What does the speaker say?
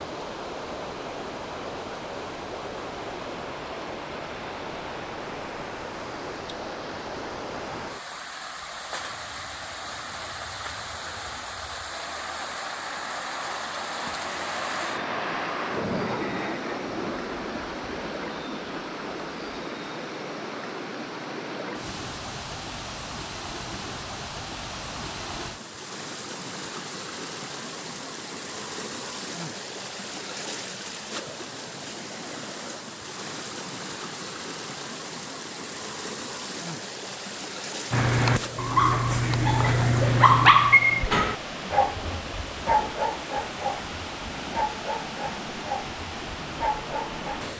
(no speech)